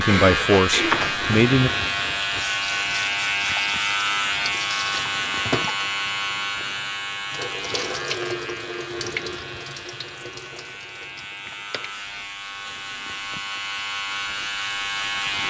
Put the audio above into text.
by force, made in